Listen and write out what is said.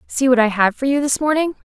See what I have for you this morning?